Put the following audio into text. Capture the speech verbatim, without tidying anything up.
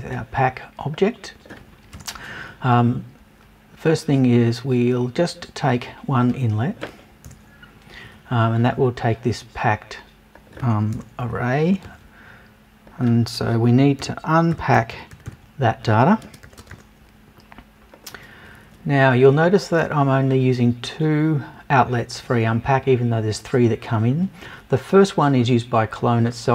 our pack object. Um, first thing is we'll just take one inlet, um, and that will take this packed um, array, and so we need to unpack that data. Now you'll notice that I'm only using two outlets for unpack, even though there's three that come in. The first one is used by Clone itself.